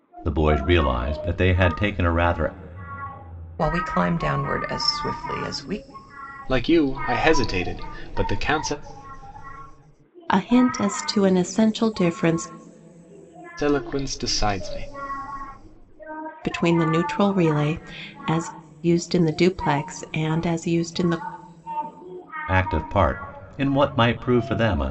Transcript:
The boys realized that they had taken a rather... While we climbed downward as swiftly as we... Like you, I hesitated, but the concept... A hint as to an essential difference... Eloquence decides me. Between the neutral relay, as used in the duplex and as used in the... active part in what might prove for them a